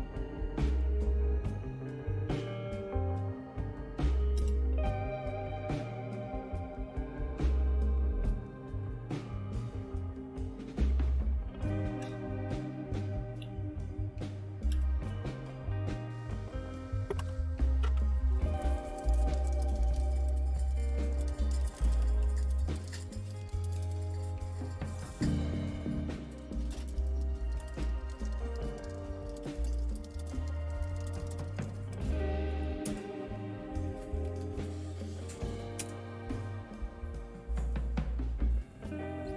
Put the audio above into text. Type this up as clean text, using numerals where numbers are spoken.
(no speech)